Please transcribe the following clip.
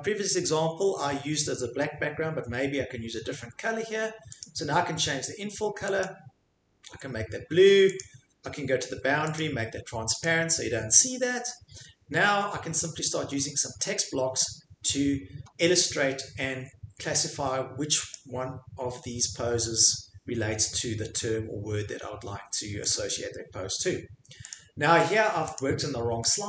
Previous example, I used as a black background, but maybe I can use a different color here. So now I can change the infill color. I can make that blue. I can go to the boundary, make that transparent so you don't see that. Now I can simply start using some text blocks to illustrate and classify which one of these poses relates to the term or word that I would like to associate that pose to. Now here I've worked on the wrong slide.